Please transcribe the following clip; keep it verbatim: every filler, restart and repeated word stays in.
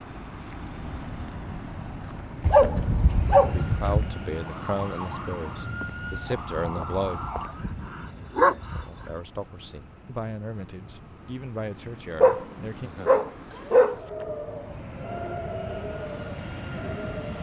They are proud to bear the crown and the spurs, the scepter and the globe of aristocracy. By an hermitage, even by a churchyard, their kingdom